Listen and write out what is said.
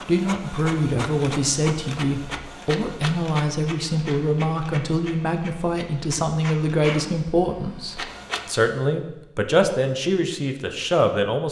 Do not brood over what is said to you, or analyse every simple remark until you magnify it into something of the greatest importance. Certainly, but just then she received a shove that almost